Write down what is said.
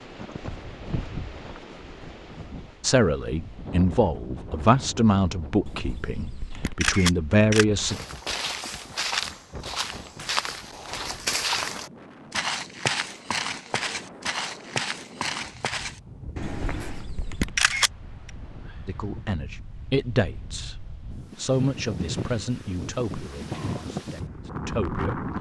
necessarily involve a vast amount of bookkeeping between the various energy. It dates. So much of this present utopia dates.